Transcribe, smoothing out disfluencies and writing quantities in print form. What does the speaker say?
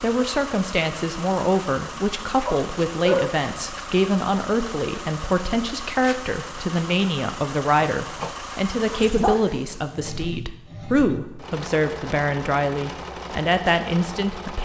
There were circumstances, moreover, which, coupled with late events, gave an unearthly and portentous character to the mania of the rider, and to the capabilities of the steed. "True," observed the Baron dryly; and at that instant a